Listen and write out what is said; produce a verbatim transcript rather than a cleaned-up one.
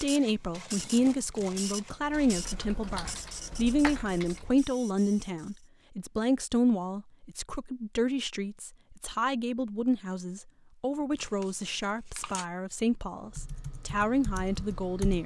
day in April when he and Gascoigne rode clattering out to Temple Bar, leaving behind them quaint old London town, its blank stone wall, its crooked, dirty streets, its high-gabled wooden houses, over which rose the sharp spire of Saint Paul's, towering high into the golden air.